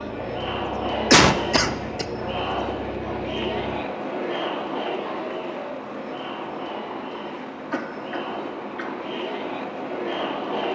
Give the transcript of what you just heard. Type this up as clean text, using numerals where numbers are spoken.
(no speech)